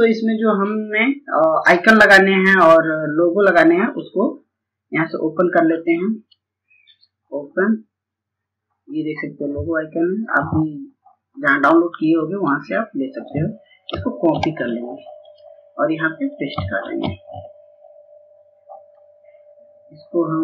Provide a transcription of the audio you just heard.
तो इसमें जो हमें आइकन लगाने हैं और लोगो लगाने हैं उसको यहाँ से ओपन कर लेते हैं। ओपन, ये देख सकते हो लोगो आइकन है, आप भी जहाँ डाउनलोड किए होंगे वहां से आप ले सकते हो। इसको कॉपी कर लेंगे और यहाँ पे पेस्ट कर देंगे। इसको हम